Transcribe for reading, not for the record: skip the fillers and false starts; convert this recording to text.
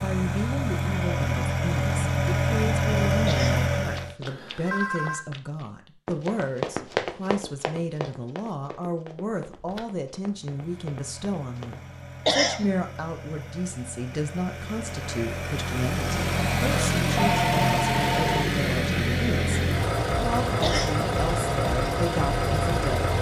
By revealing the evil of its ends, it creates a longing in the heart for the better things of God. The words, Christ was made under the law, are worth all the attention we can bestow on them. Such mere outward decency does not constitute Christianity. First, church laws and everything else, Paul calls them elsewhere the doctrines of God.